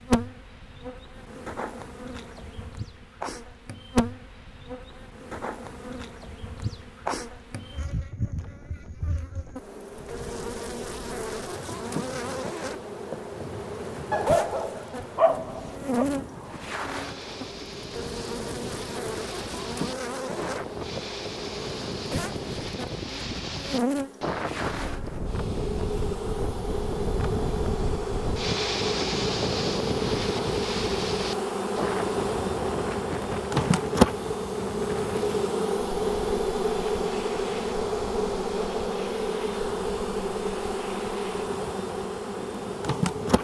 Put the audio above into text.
(no speech)